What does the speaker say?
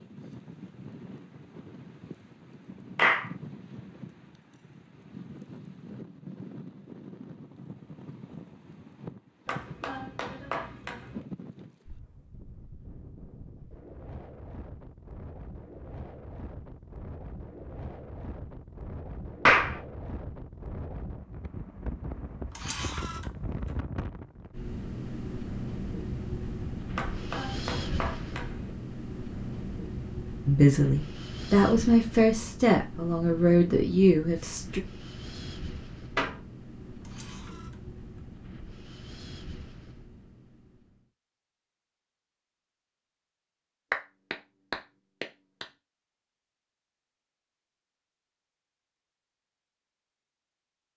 Busily. That was my first step along a road that you have